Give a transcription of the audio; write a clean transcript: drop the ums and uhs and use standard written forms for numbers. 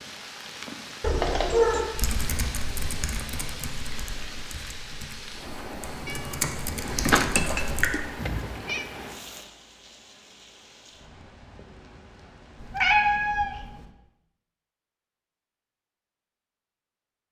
(no speech)